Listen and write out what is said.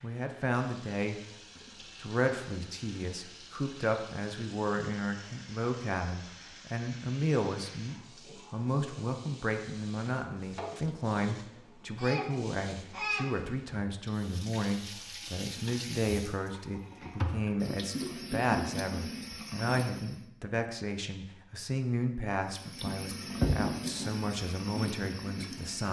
We had found the day dreadfully tedious, cooped up as we were in our low cabin, and a meal was a most welcome break in the monotony. Inclined to break away 2 or 3 times during the morning, but as midday approached, it became as bad as ever, and I had the vexation of seeing noon pass before I was out so much as a momentary glimpse of the sun.